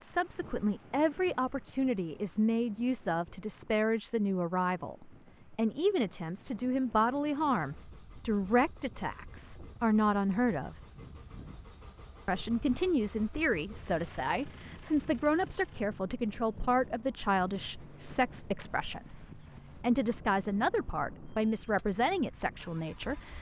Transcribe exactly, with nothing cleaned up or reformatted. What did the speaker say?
Subsequently, every opportunity is made use of to disparage the new arrival, and even attempts to do him bodily harm. Direct attacks are not unheard of. Repression continues in theory, so to say, since the grown-ups are careful to control part of the childish sex expression, and to disguise another part by misrepresenting its sexual nature